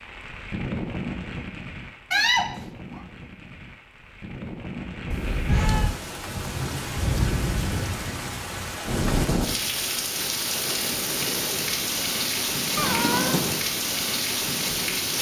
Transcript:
(no speech)